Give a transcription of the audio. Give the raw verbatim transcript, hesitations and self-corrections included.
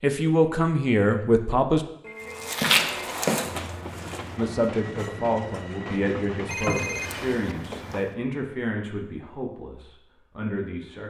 If you will come here with Papa's... The subject of Falkland will be at your disposal. Experience that interference would be hopeless under these circumstances.